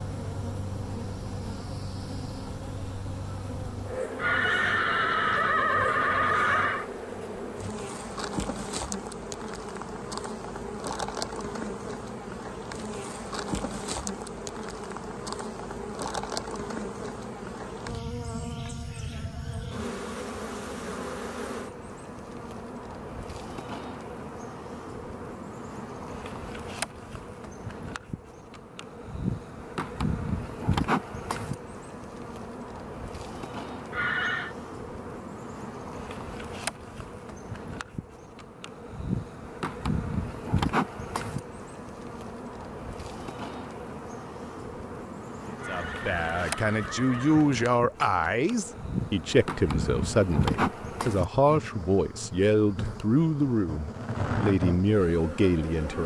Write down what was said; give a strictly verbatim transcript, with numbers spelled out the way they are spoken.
Cannot you use your eyes? He checked himself suddenly, as a harsh voice yelled through the room. Lady Muriel gaily interrupted.